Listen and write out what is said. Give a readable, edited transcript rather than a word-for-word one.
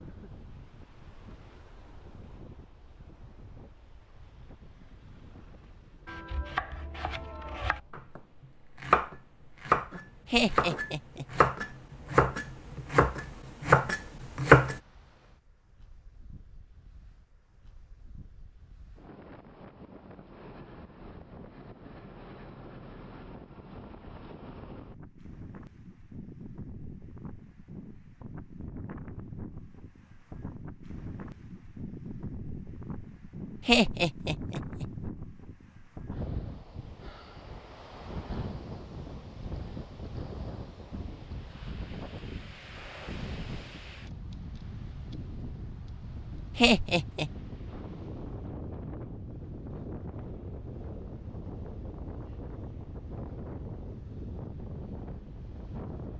(no speech)